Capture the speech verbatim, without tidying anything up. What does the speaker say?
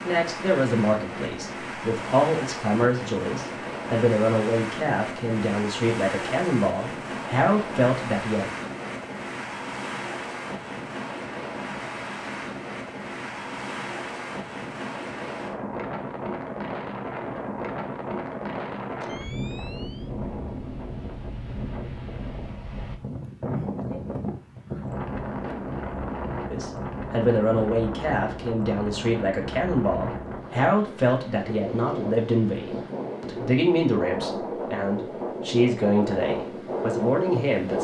Next, there was the marketplace, with all its commerce joys. And when a runaway cab came down the street like a cannonball, Harold felt that he had And when a runaway calf came down the street like a cannonball, Harold felt that he had not lived in vain. Digging me in the ribs, and she's going today, was a warning hymn that